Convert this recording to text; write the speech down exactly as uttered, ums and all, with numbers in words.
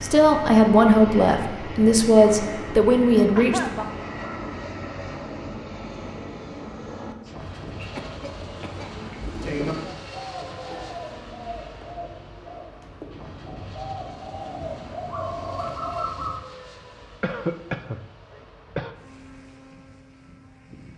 Still, I had one hope left, and this was that when we had reached the